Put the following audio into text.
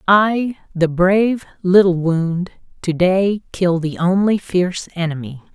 I, the brave little wound, today kill the only fierce enemy.